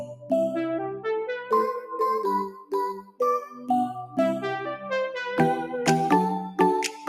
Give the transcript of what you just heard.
(no speech)